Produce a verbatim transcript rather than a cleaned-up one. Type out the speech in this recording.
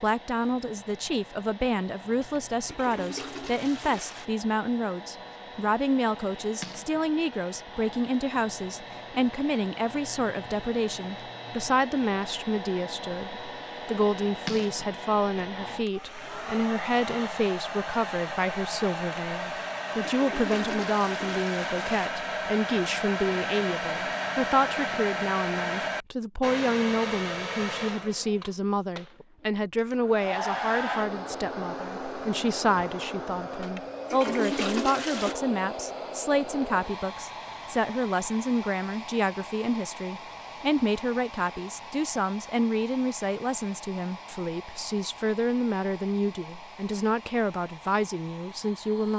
Black Donald is the chief of a band of ruthless desperados that infest these mountain roads, robbing mail coaches, stealing Negroes, breaking into houses, and committing every sort of depredation. Beside the masked Medea stood. The golden fleece had fallen at her feet, and her head and face were covered by her silver veil. "That you will prevent Madame from being a coquette, and Guiche from being amiable." Her thoughts recurred now and then to the poor young nobleman whom she had received as a mother, and had driven away as a hard-hearted stepmother, and she sighed as she thought of him. Old Hurricane bought her books and maps, slates and copybooks, set her lessons in grammar, geography, and history, and made her write copies, do sums, and read and recite lessons to him. Philippe sees further in the matter than you do, and does not care about advising you, since you will